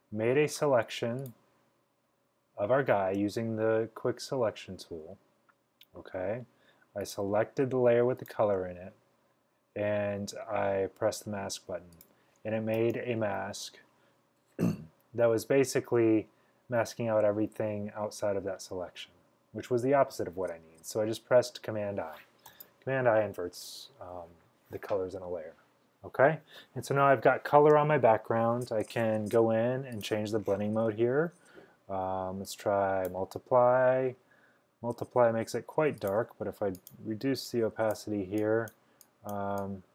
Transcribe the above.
made a selection of our guy using the quick selection tool. Okay, I selected the layer with the color in it, and I pressed the mask button, and it made a mask that was basically masking out everything outside of that selection, which was the opposite of what I need. So I just pressed Command-I. Command-I inverts the colors in a layer. Okay, and so now I've got color on my background. I can go in and change the blending mode here. Let's try multiply. Multiply makes it quite dark, but if I reduce the opacity here,